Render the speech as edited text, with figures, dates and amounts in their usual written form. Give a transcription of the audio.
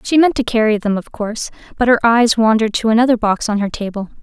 She meant to carry them, of course, but her eyes wandered to another box on her table.